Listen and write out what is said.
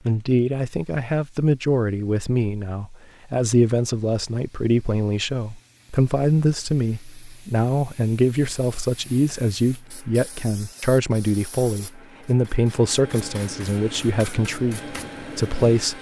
Indeed, I think I have the majority with me now, as the events of last night pretty plainly show. Confide this to me now, and give yourself such ease as you yet can. Charge my duty fully, in the painful circumstances in which you have contrived to place